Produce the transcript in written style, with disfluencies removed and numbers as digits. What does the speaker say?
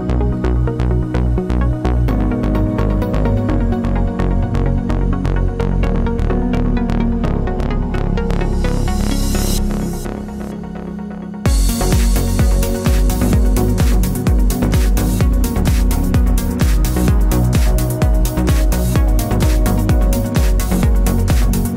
(no speech)